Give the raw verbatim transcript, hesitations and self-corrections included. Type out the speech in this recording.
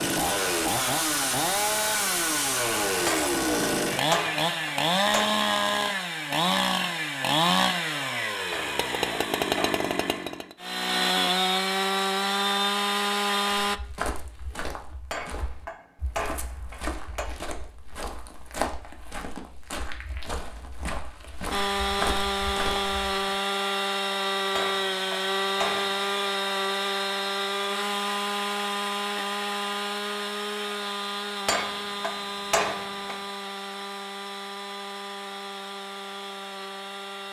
(no speech)